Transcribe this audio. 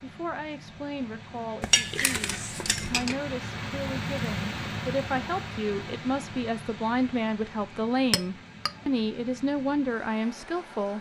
Before I explain, recall, if you please, my notice clearly given, that if I helped you, it must be as the blind man would help the lame. It is no wonder I am skillful.